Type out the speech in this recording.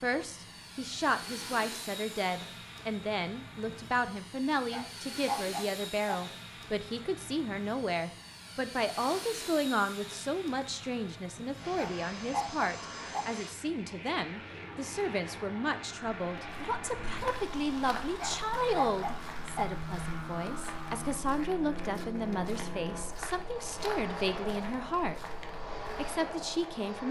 First, he shot his wife, set her dead, and then looked about him for Nellie to give her the other barrel, but he could see her nowhere. But by all this going on with so much strangeness and authority on his part, as it seemed to them, the servants were much troubled. "What a perfectly lovely child," said a pleasant voice. As Cassandra looked up in the mother's face, something stirred vaguely in her heart, except that she came from